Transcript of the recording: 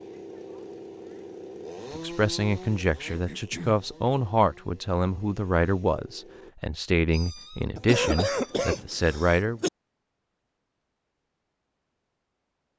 expressing a conjecture that Chichikov's own heart would tell him who the writer was, and stating, in addition, that the said writer